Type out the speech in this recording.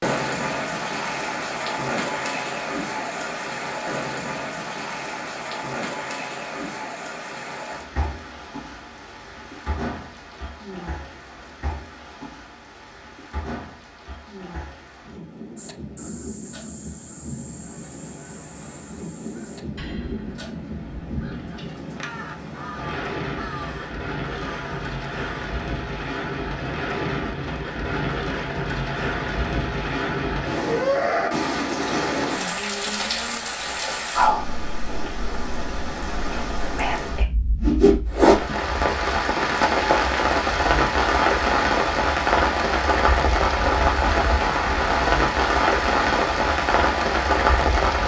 (no speech)